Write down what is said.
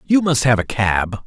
You must have a cab.